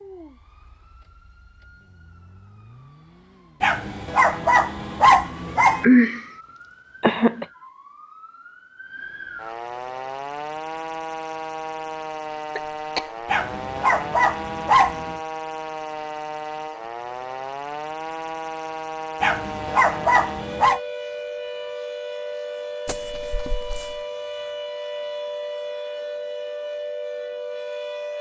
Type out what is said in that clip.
(no speech)